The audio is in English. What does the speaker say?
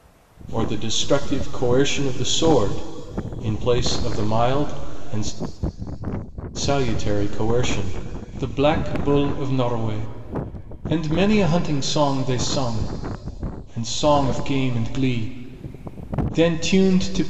or the destructive coercion of the sword in place of the mild and salutary coercion. The Black Bull of Norway. And many a hunting song they sung, and song of game and glee, then tuned to